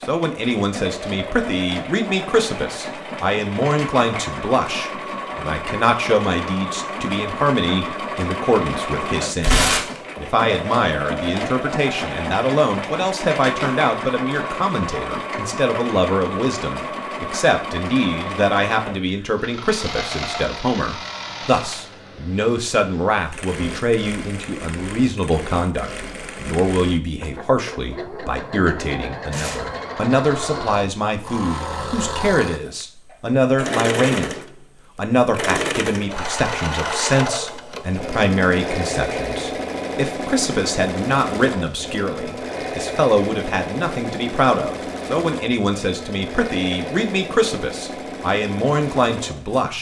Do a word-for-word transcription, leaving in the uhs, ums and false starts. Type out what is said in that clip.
So when anyone says to me, "Prithi, read me Chrysippus," I am more inclined to blush, and I cannot show my deeds to be in harmony in accordance with his sin. If I admire the interpretation, and that alone, what else have I turned out but a mere commentator, instead of a lover of wisdom? Except, indeed, that I happen to be interpreting Chrysippus instead of Homer. Thus, no sudden wrath will betray you into unreasonable conduct, nor will you behave harshly by irritating another. Another supplies my food, whose care it is. Another my raiment. Another hath given me perceptions of sense and primary conceptions. If Chrysippus had not written obscurely, this fellow would have had nothing to be proud of. So when anyone says to me, "Prithi, read me Chrysippus," I am more inclined to blush,